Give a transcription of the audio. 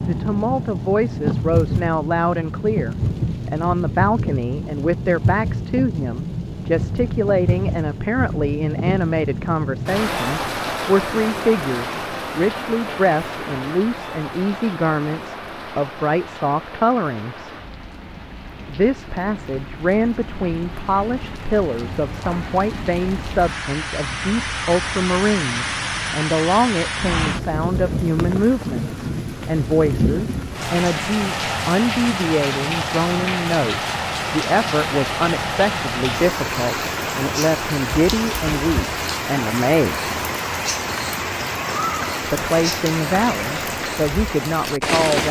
The tumult of voices rose now loud and clear, and on the balcony, and with their backs to him, gesticulating and apparently in animated conversation, were 3 figures, richly dressed in loose and easy garments of bright soft colorings. This passage ran between polished pillars of some white-veined substance of deep ultramarine, and along it came the sound of human movements and voices, and a deep, undeviating, droning note. The effort was unexpectedly difficult, and it left him giddy and weak and amazed. The place in the valley, though he could not recall